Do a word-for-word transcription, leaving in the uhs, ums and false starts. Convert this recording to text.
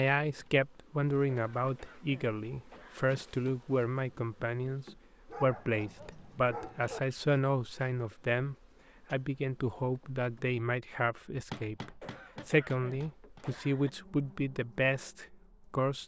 My eyes kept wandering about eagerly, first to look where my companions were placed, but as I saw no sign of them, I began to hope that they might have escaped. Secondly, to see which would be the best course